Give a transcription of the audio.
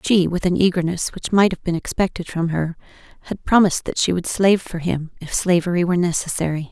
She, with an eagerness which might have been expected from her, had promised that she would slave for him if slavery were necessary.